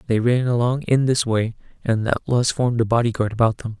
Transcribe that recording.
They ran along in this way, and the outlaws formed a bodyguard about them.